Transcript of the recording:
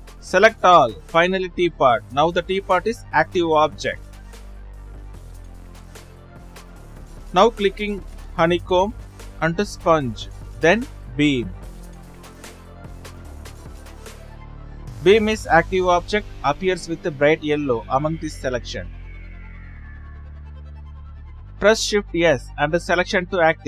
Select all. Finally teapot. Now the teapot is active object. Now clicking honeycomb onto sponge. Then beam. Beam is active object, appears with a bright yellow among this selection. Press Shift S and the selection to active.